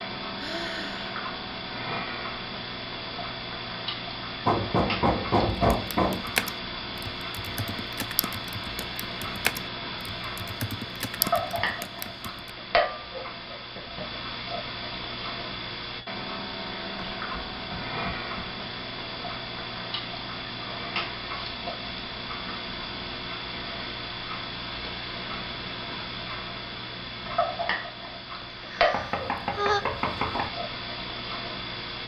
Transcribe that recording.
(no speech)